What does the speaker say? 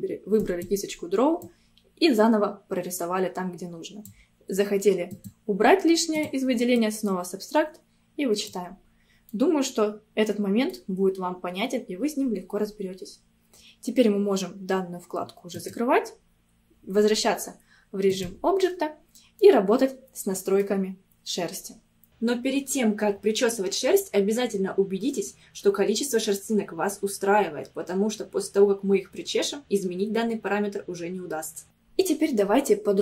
выбрали кисточку Draw и заново прорисовали там, где нужно. Захотели убрать лишнее из выделения, снова Subtract и вычитаем. Думаю, что этот момент будет вам понятен, и вы с ним легко разберетесь. Теперь мы можем данную вкладку уже закрывать, возвращаться в режим объекта и работать с настройками шерсти. Но перед тем, как причесывать шерсть, обязательно убедитесь, что количество шерстинок вас устраивает, потому что после того, как мы их причешем, изменить данный параметр уже не удастся. И теперь давайте подробно